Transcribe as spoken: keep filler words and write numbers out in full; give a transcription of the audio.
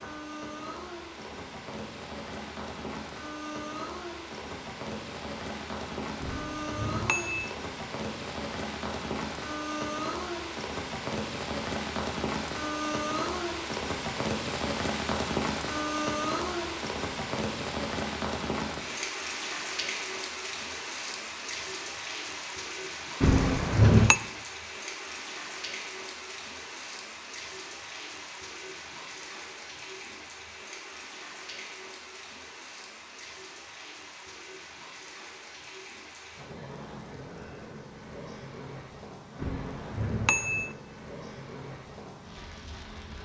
(no speech)